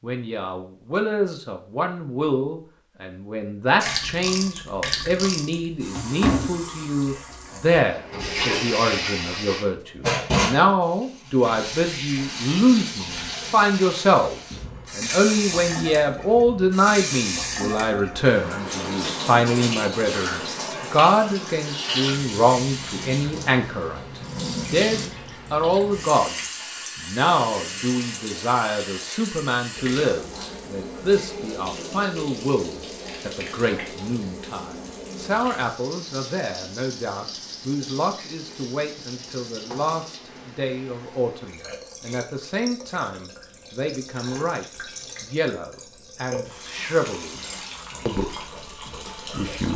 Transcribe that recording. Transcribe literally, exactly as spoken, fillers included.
when your will is of one will, and when that change of every need is needful to you, there is the origin of your virtue. Now do I bid you lose me and find yourselves, and only when ye have all denied me will I return unto you. Finally, my brethren, guard against doing wrong to any anchorite. Dead are all the gods. Now do we desire the Superman to live. Let this be our final will at the great noontide. Sour apples are there, no doubt, whose lot is to wait until the last day of autumn, and at the same time they become ripe, yellow, and shriveled. If you